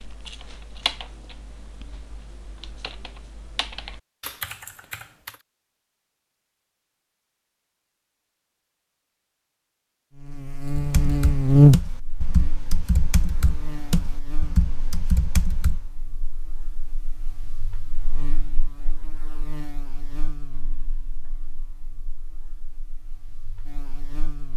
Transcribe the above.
(no speech)